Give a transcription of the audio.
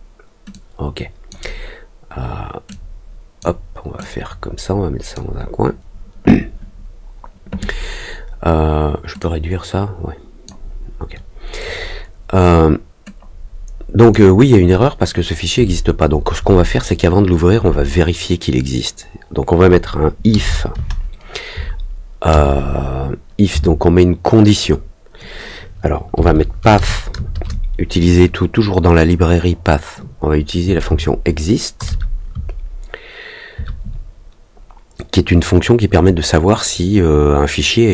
Ok. Hop, on va faire comme ça, on va mettre ça dans un coin. Je peux réduire ça, ouais. Ok. Donc oui, il y a une erreur parce que ce fichier n'existe pas. Donc ce qu'on va faire, c'est qu'avant de l'ouvrir, on va vérifier qu'il existe. Donc on va mettre un if. Donc on met une condition. Alors on va mettre path. Utiliser toujours dans la librairie path. On va utiliser la fonction exist, qui est une fonction qui permet de savoir si un fichier